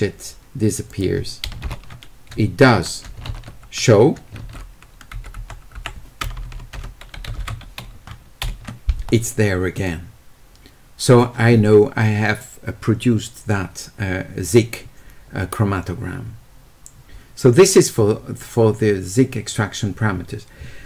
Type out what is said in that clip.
it disappears. It does show. It's there again. So I know I have produced that Zik chromatogram. So this is for the Zik extraction parameters.